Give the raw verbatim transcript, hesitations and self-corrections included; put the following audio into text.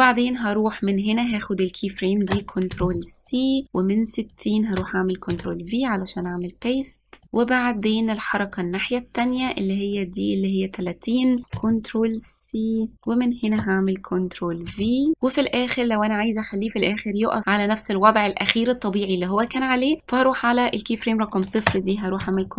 بعدين هروح من هنا هاخد الكي فريم دي كنترول سي، ومن ستين هروح اعمل كنترول في علشان اعمل بيست، وبعدين الحركة الناحية التانية اللي هي دي اللي هي تلاتين كنترول سي، ومن هنا هعمل كنترول في. وفي الاخر لو انا عايزة اخليه في الاخر يقف على نفس الوضع الاخير الطبيعي اللي هو كان عليه، فهروح على الكي فريم رقم صفر دي هروح اعمل